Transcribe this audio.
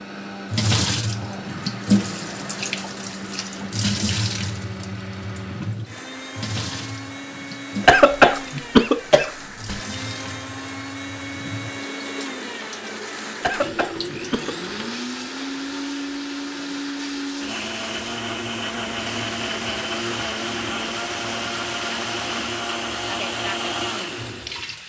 (no speech)